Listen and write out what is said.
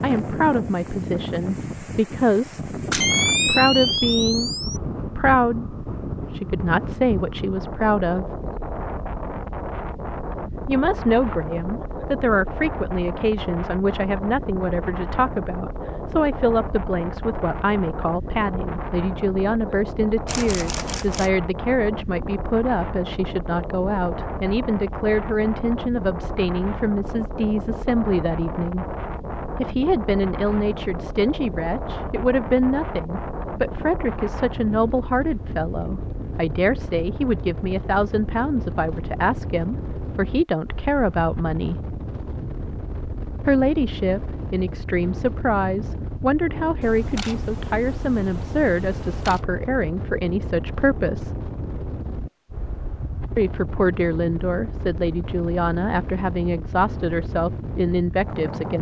I am proud of my position because proud of being proud. She could not say what she was proud of. You must know, Graham, that there are frequently occasions on which I have nothing whatever to talk about, so I fill up the blanks with what I may call padding. Lady Juliana burst into tears, desired the carriage might be put up as she should not go out, and even declared her intention of abstaining from Mrs. D's assembly that evening. If he had been an ill-natured, stingy wretch, it would have been nothing, but Frederick is such a noble-hearted fellow. I dare say he would give me £1,000 if I were to ask him, for he don't care about money. Her ladyship, in extreme surprise, wondered how Harry could be so tiresome and absurd as to stop her airing for any such purpose. "Sorry for poor dear Lindore," said Lady Juliana, after having exhausted herself in invectives against